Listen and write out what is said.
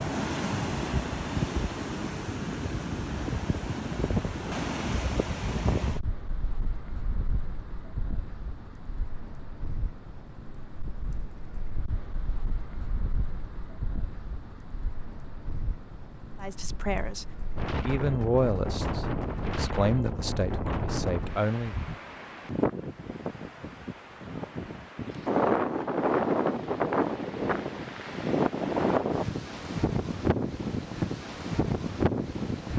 His prayers. Even royalists exclaimed that the state could be saved only.